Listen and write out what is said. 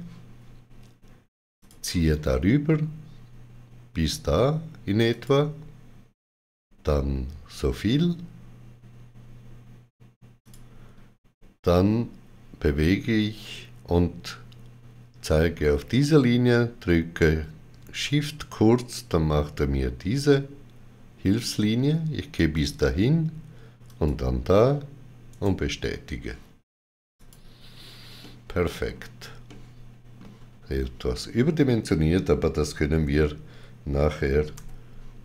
ziehe darüber bis da in etwa, dann so viel, dann bewege ich und zeige auf diese Linie, drücke Shift kurz, dann macht er mir diese Hilfslinie, ich gehe bis dahin und dann da und bestätige. Perfekt. Etwas überdimensioniert, aber das können wir nachher